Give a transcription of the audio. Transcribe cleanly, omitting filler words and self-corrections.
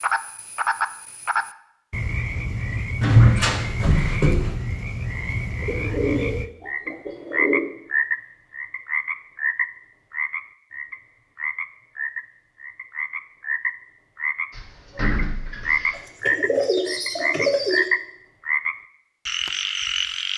(no speech)